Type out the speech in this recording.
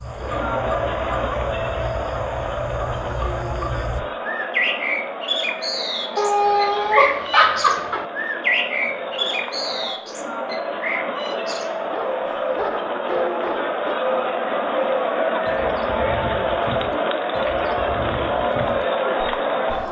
(no speech)